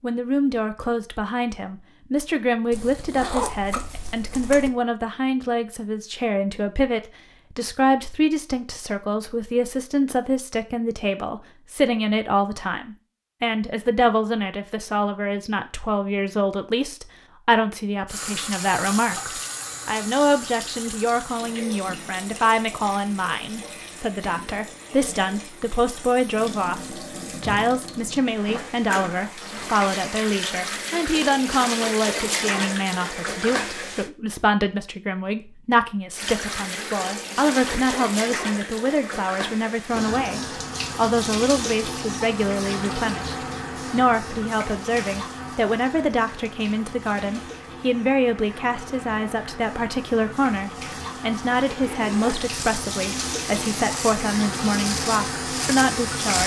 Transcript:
When the room door closed behind him, Mr. Grimwig lifted up his head and, converting one of the hind legs of his chair into a pivot, described 3 distinct circles with the assistance of his stick and the table, sitting in it all the time. And, as the devil's in it if this Oliver is not 12 years old at least, I don't see the application of that remark. "I have no objection to your calling him your friend, if I may call him mine," said the doctor. This done, the postboy drove off. Giles, Mr. Maylie, and Oliver followed at their leisure. "And he'd uncommonly like to see any man offer to do it," responded Mr. Grimwig, knocking his stick upon the floor. Oliver could not help noticing that the withered flowers were never thrown away, although the little vase was regularly replenished. Nor could he help observing that whenever the doctor came into the garden, he invariably cast his eyes up to that particular corner, and nodded his head most expressively as he set forth on his morning's walk. "For not discharged,"